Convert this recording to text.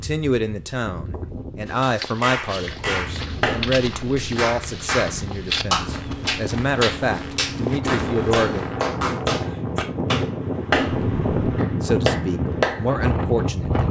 continue it in the town, and I, for my part, of course, am ready to wish you all success in your defense. As a matter of fact, Dmitri Fyodorovich, so to speak, more unfortunate than